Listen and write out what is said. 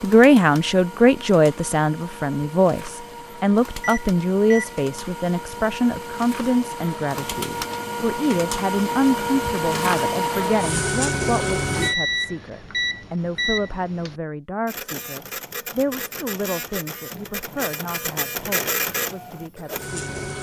The greyhound showed great joy at the sound of a friendly voice, and looked up in Julia's face with an expression of confidence and gratitude, for Edith had an uncomfortable habit of forgetting just what was to be kept secret, and though Philip had no very dark secrets, there were still little things that he preferred not to have told, was to be kept secret.